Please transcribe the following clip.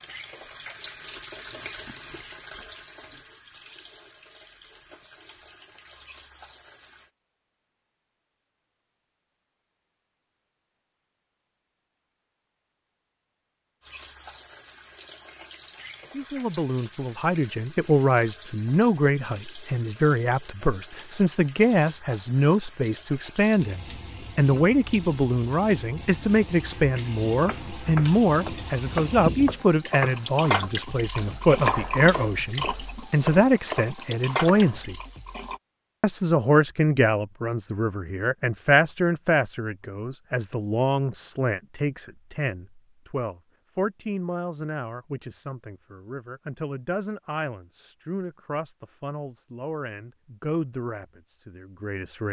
If you fill a balloon full of hydrogen, it will rise to no great height and is very apt to burst, since the gas has no space to expand in. And the way to keep a balloon rising is to make it expand more and more as it goes up, each foot of added volume displacing a foot of the air ocean, and to that extent added buoyancy. Fast as a horse can gallop runs the river here, and faster it goes as the long slant takes it 10, 12, 14 miles an hour, which is something for a river, until a dozen islands strewn across the funnel's lower end goad the rapids to their greatest rate.